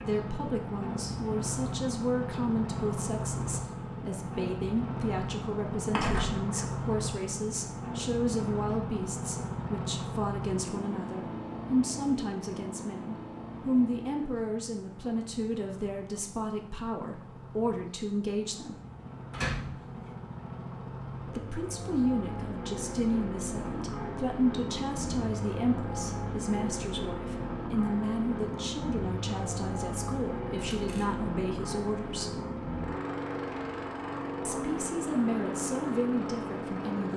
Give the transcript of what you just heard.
Their public ones were such as were common to both sexes, as bathing, theatrical representations, horse races, shows of wild beasts, which fought against one another, and sometimes against men, whom the emperors in the plenitude of their despotic power ordered to engage them. The principal eunuch of Justinian II threatened to chastise the empress, his master's wife, in the manner that children are chastised at school if she did not obey his orders. Species of merit so very different from any